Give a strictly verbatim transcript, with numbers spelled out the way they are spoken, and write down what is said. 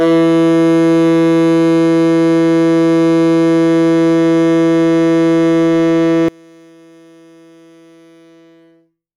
(no speech)